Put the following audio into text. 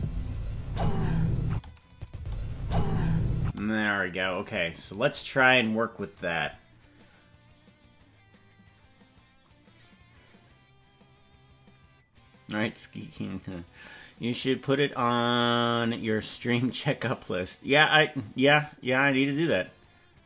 There we go. Okay, so let's try and work with that. Alright, you should put it on your stream checkup list. Yeah, I need to do that.